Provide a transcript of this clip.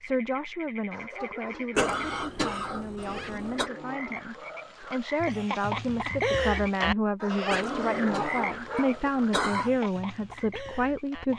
Sir Joshua Reynolds declared he would get 50 pounds to know the author and meant to find him, and Sheridan vowed he must get the clever man, whoever he was, to write him a play. They found that their heroine had slipped quietly through